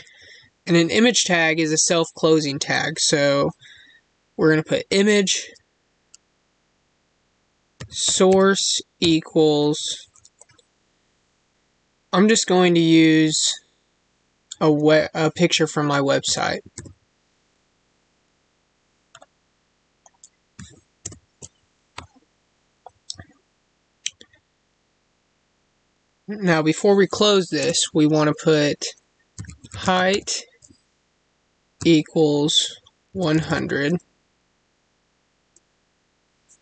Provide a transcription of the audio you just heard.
And an image tag is a self-closing tag. So we're going to put image source equals, I'm just going to use a picture from my website. Now before we close this, we want to put height equals 100.